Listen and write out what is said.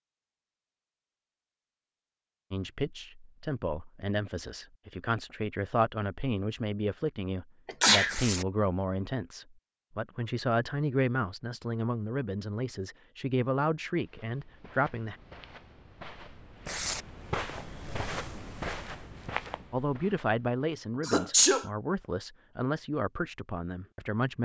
Change pitch, tempo, and emphasis. If you concentrate your thought on a pain which may be afflicting you, that pain will grow more intense. But when she saw a tiny gray mouse nestling among the ribbons and laces, she gave a loud shriek and, dropping the... although beautified by lace and ribbons, are worthless unless you are perched upon them. After much